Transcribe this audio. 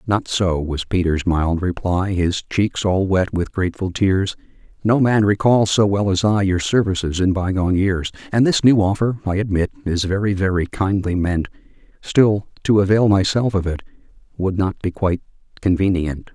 "Not so," was Peter's mild reply, his cheeks all wet with grateful tears. "No man recalls so well as I your services in bygone years, and this new offer, I admit, is very, very kindly meant. Still, to avail myself of it would not be quite convenient."